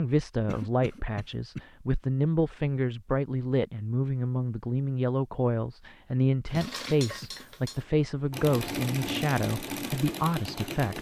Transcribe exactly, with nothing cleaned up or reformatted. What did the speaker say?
vista of light patches, with the nimble fingers brightly lit and moving among the gleaming yellow coils, and the intent face, like the face of a ghost in each shadow, had the oddest effect.